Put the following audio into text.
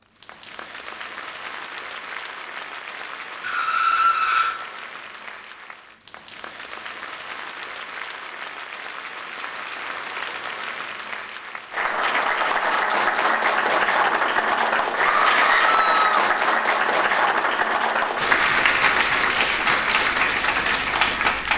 (no speech)